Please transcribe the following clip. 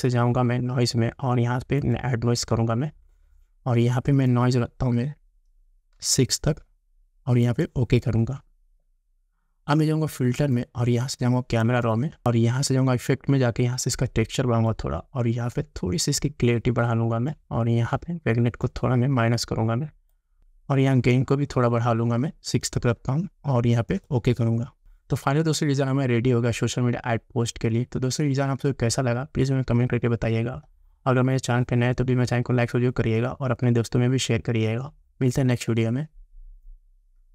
से जाऊँगा मैं नॉइज़ में और यहाँ पे ऐड नॉइज़ करूँगा मैं, और यहाँ पे मैं नॉइज़ रखता हूँ मैं 6 तक और यहाँ पे ओके करूँगा। अब मैं जाऊँगा फ़िल्टर में और यहाँ से जाऊँगा कैमरा रॉ में और यहाँ से जाऊँगा इफेक्ट में, जाके यहाँ से इसका टेक्सचर बढ़ाऊँगा थोड़ा और यहाँ पे थोड़ी सी इसकी क्लियरिटी बढ़ा लूँगा मैं, और यहाँ पे मैग्नेट को थोड़ा मैं माइनस करूँगा मैं, और यहाँ गेन को भी थोड़ा बढ़ा लूँगा मैं 6 तक रखता हूँ और यहाँ पे ओके करूँगा। तो फाइनली दोस्तों डिज़ाइन हमें रेडी होगा सोशल मीडिया ऐड पोस्ट के लिए। तो दोस्तों डिज़ाइन आपको कैसा लगा प्लीज़ हमें कमेंट करके बताइएगा। अगर मेरे चैनल पर नए हैं तो भी मेरे चैनल को लाइक जरूर करिएगा और अपने दोस्तों में भी शेयर करिएगा। मिलते हैं नेक्स्ट वीडियो में।